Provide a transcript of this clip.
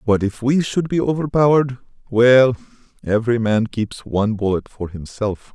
What if we should be overpowered? Well, every man keeps one bullet for himself.